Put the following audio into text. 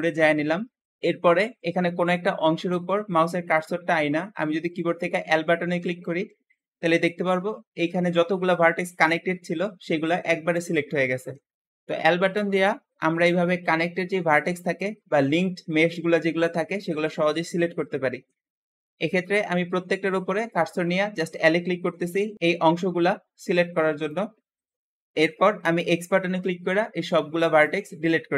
করে যায় নিলাম। এরপরে এখানে কোনো একটা অংশের উপর মাউসের কার্সরটা আইনা আমি যদি কিবোর্ড থেকে এল বাটনে ক্লিক করি তাহলে দেখতে পারবো এইখানে যতগুলা ভার্টেক্স কানেক্টেড ছিল সেগুলো একবারে সিলেক্ট হয়ে গেছে। তো এল বাটন দিয়া আমরা এইভাবে কানেক্টেড যে ভার্টেক্স থাকে বা লিঙ্কড মেশগুলো যেগুলো থাকে সেগুলো সহজেই সিলেক্ট করতে পারি। এক্ষেত্রে আমি প্রত্যেকটার উপরে কার্সর নিয়ে জাস্ট এল এ ক্লিক করতেছি এই অংশগুলা সিলেক্ট করার জন্য। এরপর আমি এক্স বাটনে ক্লিক করে এই সবগুলা ভার্টেক্স ডিলিট করে